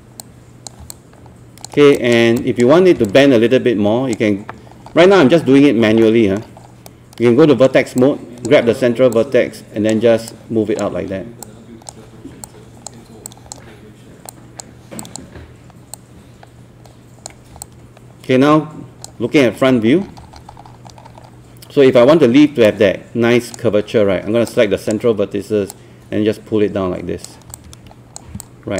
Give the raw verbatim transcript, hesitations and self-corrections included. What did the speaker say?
Okay, and if you want it to bend a little bit more, you can, right now I'm just doing it manually. Huh? You can go to vertex mode, grab the central vertex, and then just move it out like that. Okay, now looking at front view. So if I want the leaf to have that nice curvature, right, I'm going to select the central vertices and just pull it down like this. Right.